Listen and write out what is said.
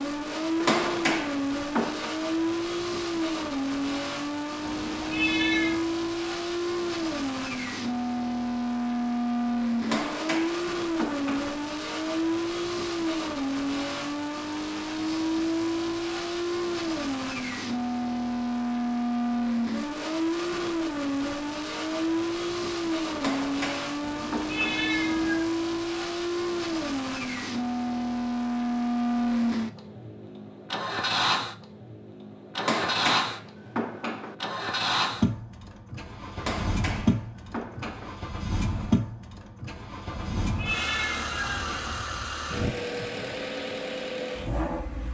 (no speech)